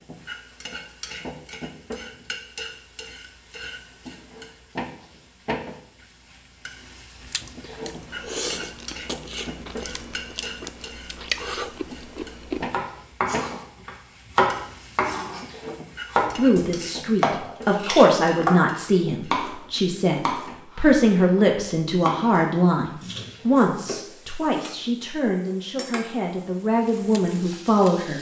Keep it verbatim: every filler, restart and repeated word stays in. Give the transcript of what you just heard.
Through this street, of course I would not see him, she said, pursing her lips into a hard line. Once, twice she turned and shook her head at the ragged woman who followed her,